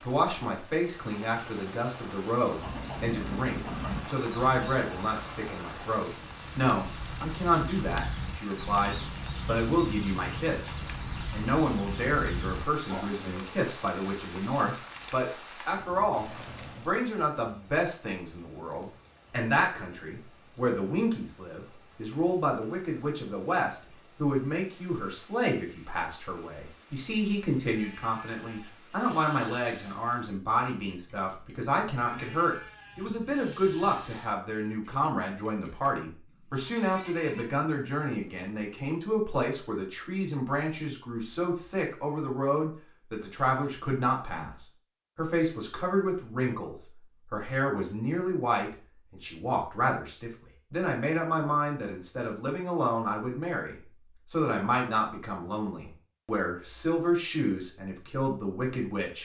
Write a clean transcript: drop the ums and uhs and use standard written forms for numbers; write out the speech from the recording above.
to wash my face clean after the dust of the road, and to drink, so the dry bread will not stick in my throat." "No, I cannot do that," she replied, "but I will give you my kiss, and no one will dare injure a person who has been kissed by the Witch of the North. But, after all, brains are not the best things in the world, and that country, where the Winkies live, is ruled by the Wicked Witch of the West, who would make you her slave if you passed her way. You see," he continued confidently, "I don't mind my legs and arms and body being stuffed, because I cannot get hurt." It was a bit of good luck to have their new comrade join the party, for soon after they had begun their journey again, they came to a place where the trees and branches grew so thick over the road that the travelers could not pass. Her face was covered with wrinkles, her hair was nearly white, and she walked rather stiffly. Then I made up my mind that instead of living alone I would marry, so that I might not become lonely, wear silver shoes, and have killed the Wicked Witch.